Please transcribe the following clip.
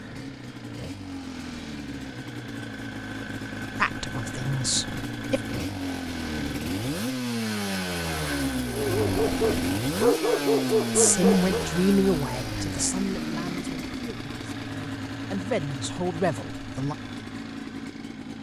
Fact of things. Sin went dreaming away to the sunlit lands with and wrens hold revel the light.